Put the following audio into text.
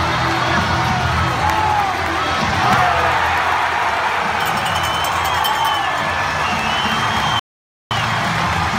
(no speech)